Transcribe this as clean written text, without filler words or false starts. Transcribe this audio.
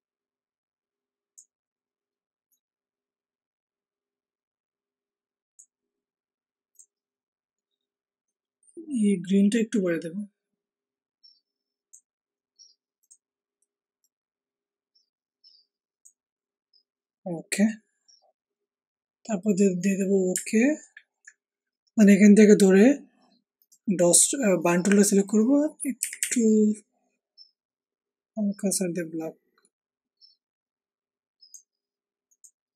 এই গ্রিনটা একটু বাড়িয়ে দেব। ওকে, তারপর দিয়ে দেবো ওকে। মানে এখান থেকে ধরে বান্টুলটা সিলেক্ট করবো, একটু হালকা সাইডে ব্ল্যাক।